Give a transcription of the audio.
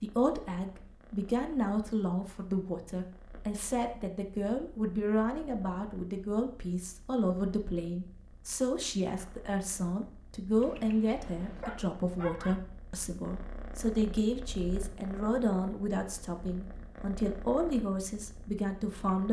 The old hag began now to long for the water, and said that the girl would be running about with the gold piece all over the plain. So she asked her son to go and get her a drop of water possible. So they gave chase and rode on without stopping, until all the horses began to founder